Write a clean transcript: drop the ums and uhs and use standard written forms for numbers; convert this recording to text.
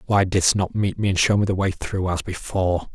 Why didst not meet me and show me the way through as before?